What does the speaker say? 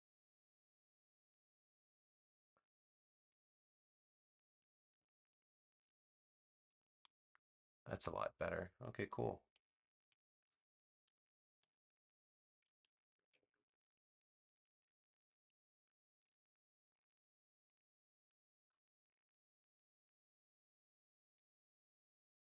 That's a lot better. Okay, cool.